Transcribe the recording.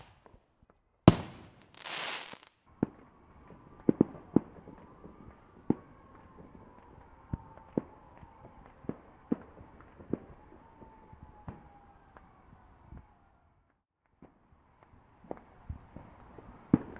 (no speech)